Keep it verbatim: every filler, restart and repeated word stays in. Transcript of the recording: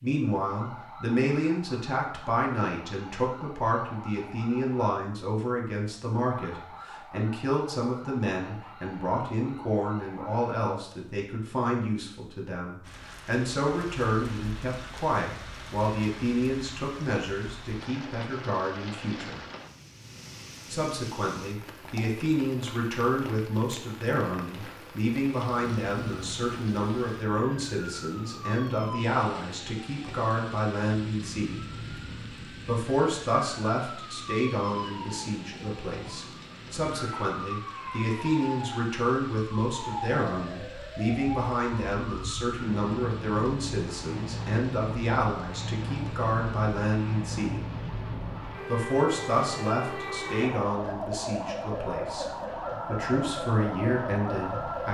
Meanwhile, the Malians attacked by night and took the part of the Athenian lines over against the market, and killed some of the men, and brought in corn and all else that they could find useful to them, and so returned and kept quiet, while the Athenians took measures to keep better guard in future. Subsequently, the Athenians returned with most of their army, leaving behind them a certain number of their own citizens and of the allies to keep guard by land and sea. The force thus left stayed on and besieged the place. Subsequently, the Athenians returned with most of their army, leaving behind them a certain number of their own citizens and of the allies to keep guard by land and sea. The force thus left stayed on and besieged the place. The truce for a year ended